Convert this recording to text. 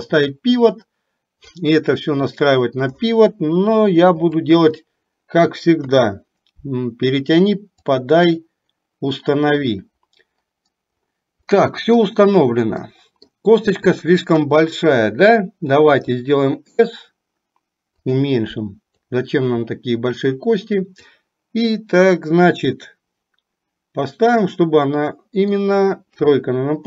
ставить пивот и это все настраивать на пивот, но я буду делать как всегда. Перетяни, подай, установи. Так, все установлено. Косточка слишком большая, да? Давайте сделаем S, уменьшим. Зачем нам такие большие кости? И так, значит, поставим, чтобы она именно тройка нам